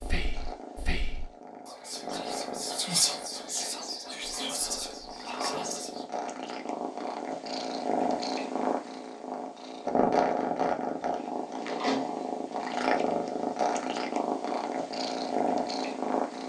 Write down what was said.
(no speech)